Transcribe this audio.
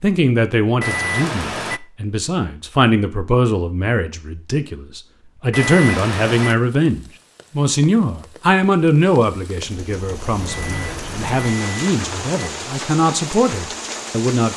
thinking that they wanted to leave me, and besides, finding the proposal of marriage ridiculous, I determined on having my revenge. Monseigneur, I am under no obligation to give her a promise of marriage, and having no means whatever, I cannot support her. I would not